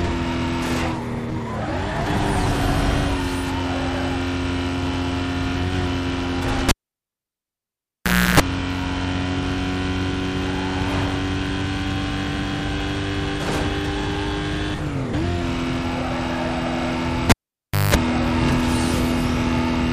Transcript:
(no speech)